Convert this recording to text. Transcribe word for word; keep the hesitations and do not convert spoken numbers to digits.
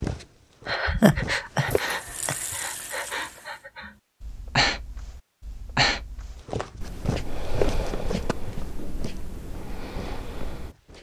(no speech)